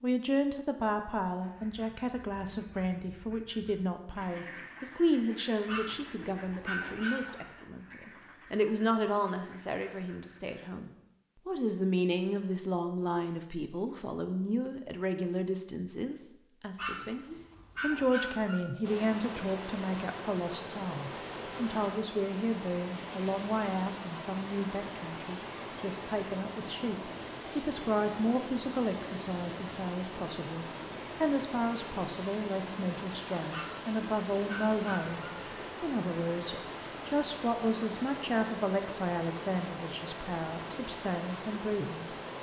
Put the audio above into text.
We adjourned to the bar parlour, and Jack had a glass of brandy, for which he did not pay. His queen had shown that she could govern the country most excellently, and it was not at all necessary for him to stay at home. "What is the meaning of this long line of people following you at regular distances?" asked the Sphinx. When George came in, he began to talk to make up for lost time, and told us where he had been, a long way out in some new back country, just taken up with sheep. He prescribed more physical exercise as far as possible, and as far as possible less mental strain, and above all no worry. In other words, just what was as much out of Alexey Alexandrovitch's power as abstaining from breathing.